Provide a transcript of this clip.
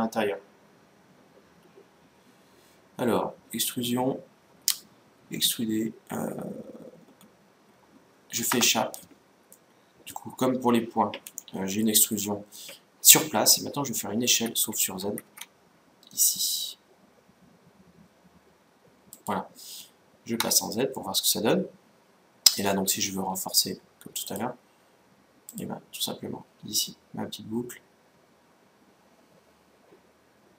à l'intérieur. Alors, extrusion, extruder, je fais échappe. Du coup, comme pour les points, j'ai une extrusion sur place. Et maintenant, je vais faire une échelle, sauf sur Z, ici. Voilà. Je passe en Z pour voir ce que ça donne. Et là, donc, si je veux renforcer, comme tout à l'heure, et bien, tout simplement, ici, ma petite boucle.